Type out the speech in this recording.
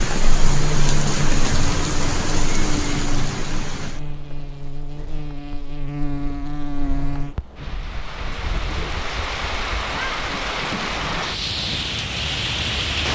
(no speech)